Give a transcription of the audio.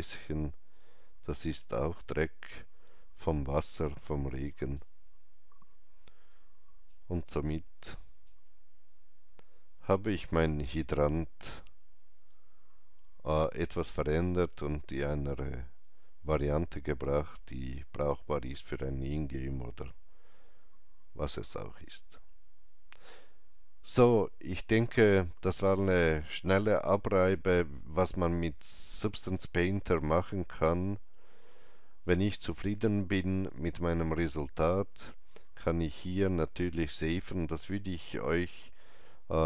bisschen, das ist auch Dreck vom Wasser, vom Regen. Und somit habe ich meinen Hydrant etwas verändert und in eine Variante gebracht, die brauchbar ist für ein In-Game oder was es auch ist. So, ich denke, das war eine schnelle Abreibe, was man mit Substance Painter machen kann. Wenn ich zufrieden bin mit meinem Resultat, kann ich hier natürlich saven. Das würde ich euch